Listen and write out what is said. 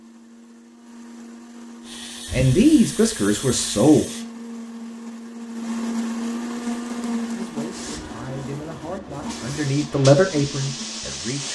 And these whiskers were sold. Slide them in a hard knot underneath the leather apron and reach